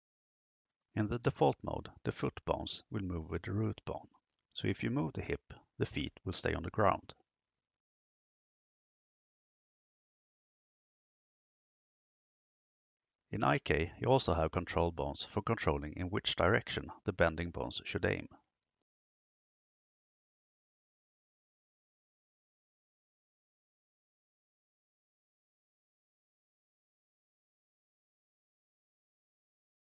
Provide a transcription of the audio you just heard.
In the default mode, the foot bones will move with the root bone. So if you move the hip, the feet will stay on the ground. In IK, you also have control bones for controlling in which direction the bending bones should aim.